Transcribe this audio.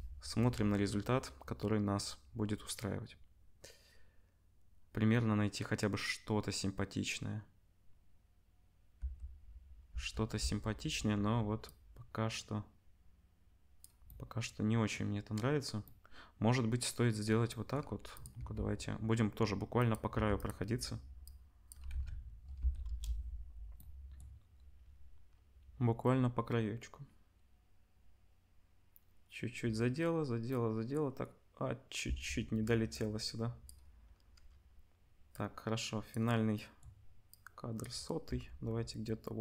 Смотрим на результат, который нас будет устраивать. Примерно найти хотя бы что-то симпатичное. Что-то симпатичное, но вот пока что не очень мне это нравится. Может быть, стоит сделать вот так вот. Давайте будем тоже буквально по краю проходиться. Буквально по краечку. Чуть-чуть задела. Так, чуть-чуть не долетело сюда. Так, хорошо. Финальный кадр 100. Давайте где-то